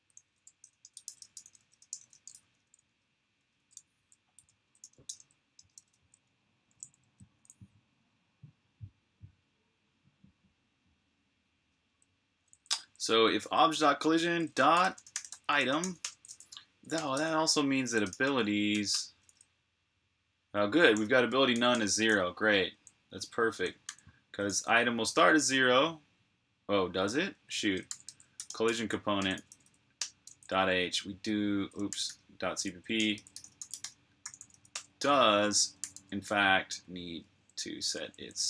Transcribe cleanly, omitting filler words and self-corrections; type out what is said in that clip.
So if object.collision.item, that also means that abilities, oh good, we've got ability none is 0. Great, that's perfect. Because item will start as 0. Oh, does it? Shoot. Collision component .h. We do, oops, .cpp does in fact need to set its